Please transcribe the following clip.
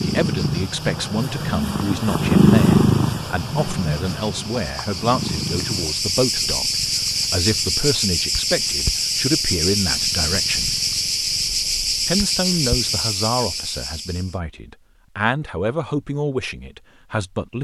He evidently expects one to come who is not yet there, and oftener than elsewhere her glances go towards the boat dock, as if the personage expected should appear in that direction. Henstone knows the hussar officer has been invited, and, however hoping or wishing it, has but